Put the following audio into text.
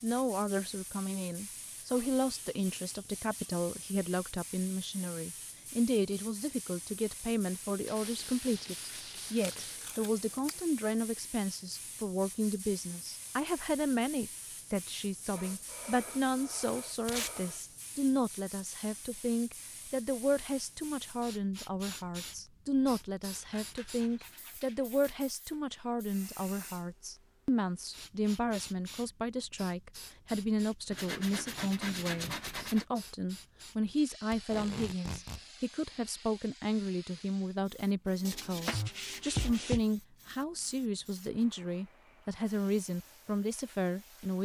No others were coming in, so he lost the interest of the capital he had locked up in machinery. Indeed, it was difficult to get payment for the orders completed. Yet, there was the constant drain of expenses for working the business. "I have had a many," said she, sobbing, "but none so sore as this. Do not let us have to think that the world has too much hardened our hearts. Do not let us have to think that the world has too much hardened our hearts." For months, the embarrassment caused by the strike had been an obstacle in Mr. Thornton's way, and often, when his eye fell on Higgins, he could have spoken angrily to him without any present cause, just from feeling how serious was the injury that had arisen from this affair in which